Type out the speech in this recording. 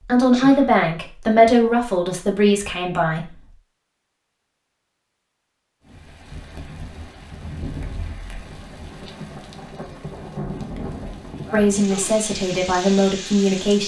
and on either bank the meadow ruffled as the breeze came by. Raising necessitated by the mode of communication